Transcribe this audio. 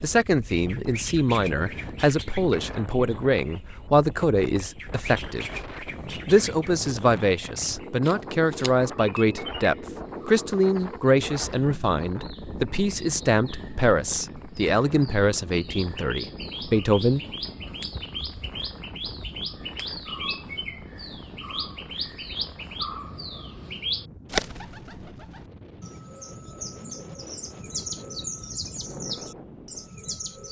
The second theme, in C minor, has a Polish and poetic ring, while the coda is effective. This opus is vivacious, but not characterized by great depth. Crystalline, gracious, and refined, the piece is stamped Paris, the elegant Paris of 1830. Beethoven.